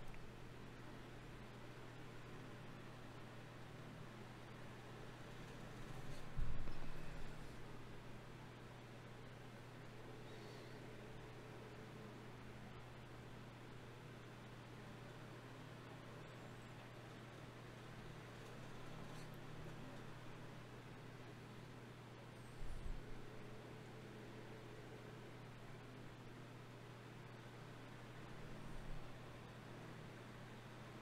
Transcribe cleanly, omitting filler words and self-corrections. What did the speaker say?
(no speech)